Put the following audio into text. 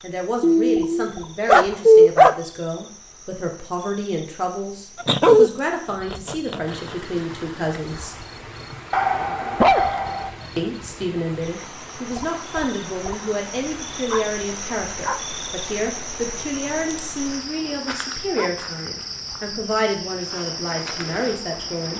And there was really something very interesting about this girl, with her poverty and troubles. It was gratifying to see the friendship between the two cousins. Stephen admitted. He was not fond of women who had any peculiarity of character, but here the peculiarity seemed really of a superior kind, and provided one is not obliged to marry such women,